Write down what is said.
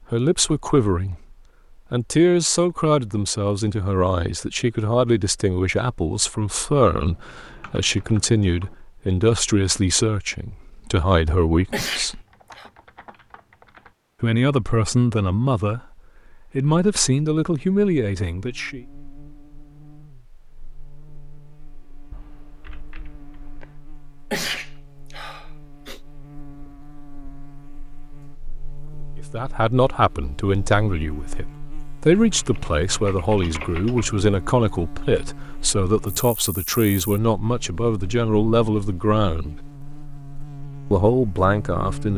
Her lips were quivering, and tears so crowded themselves into her eyes that she could hardly distinguish apples from fern as she continued industriously searching to hide her weakness. To any other person than a mother, it might have seemed a little humiliating that she... If that had not happened to entangle you with him. They reached the place where the hollies grew, which was in a conical pit, so that the tops of the trees were not much above the general level of the ground. The whole blank afternoon